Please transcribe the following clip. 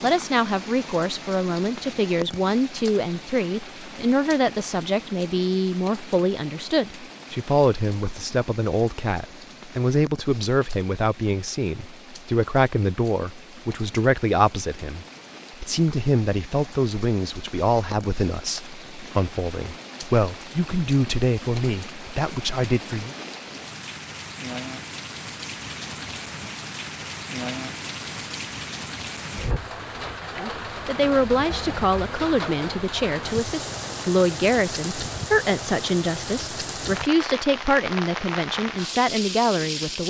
Let us now have recourse for a moment to figures 1, 2, and 3, in order that the subject may be more fully understood. She followed him with the step of an old cat, and was able to observe him without being seen, through a crack in the door, which was directly opposite him. It seemed to him that he felt those wings which we all have within us, unfolding. "Well, you can do today for me that which I did for you." That they were obliged to call a colored man to the chair to assist them. Lloyd Garrison, hurt at such injustice, refused to take part in the convention and sat in the gallery with the